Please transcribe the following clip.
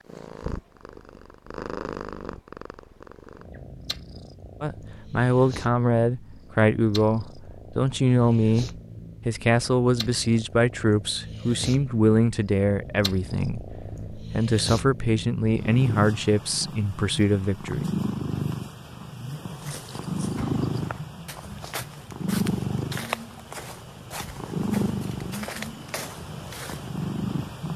What? My old comrade, cried Ugo. Don't you know me? His castle was besieged by troops who seemed willing to dare everything, and to suffer patiently any hardships in pursuit of victory.